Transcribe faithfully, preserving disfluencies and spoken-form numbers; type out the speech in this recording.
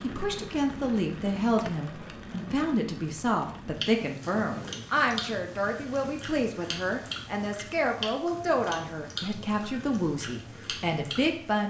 He pushed against the leaf that held him and found it to be soft but thick and firm. "I'm sure Dorothy will be pleased with her, and the Scarecrow will dote on her," had captured the Woozy, and a big bunch